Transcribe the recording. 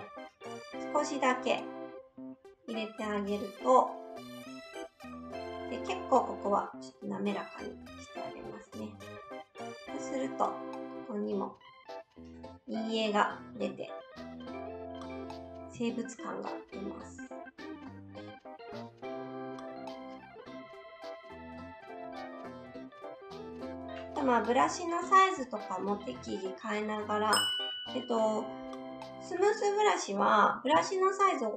少しだけ入れてあげると、で結構ここはちょっと滑らかにしてあげますね。そうすると、ここにも陰影が出て、生物感が出ます。ブラシのサイズとかも適宜変えながら、スムースブラシはブラシのサイズを